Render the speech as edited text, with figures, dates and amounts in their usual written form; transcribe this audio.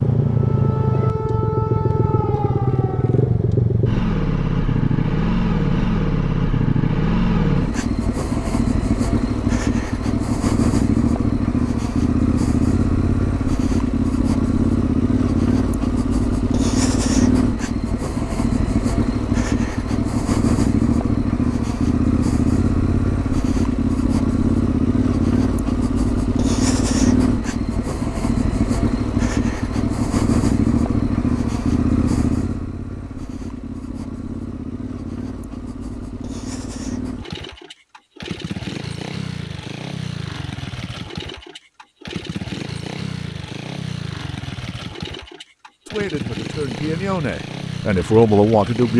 Waited for the turnkey in Yone, and if Romola wanted to